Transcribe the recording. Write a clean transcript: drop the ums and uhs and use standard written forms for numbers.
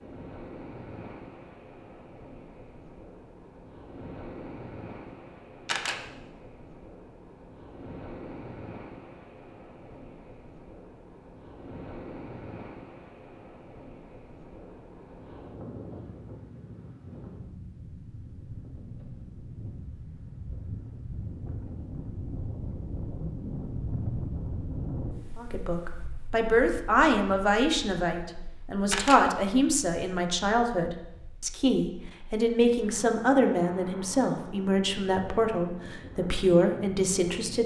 Pocketbook. By birth, I am a Vaishnavite and was taught ahimsa in my childhood. It's key, and in making some other man than himself emerge from that portal, the pure and disinterested